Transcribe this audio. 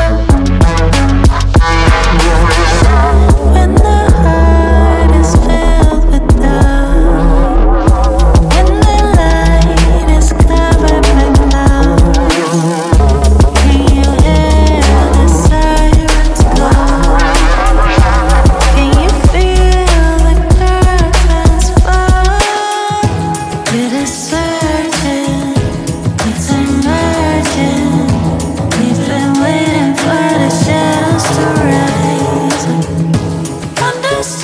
(no speech)